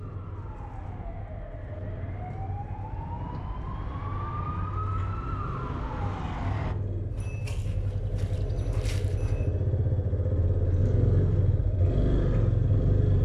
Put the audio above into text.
(no speech)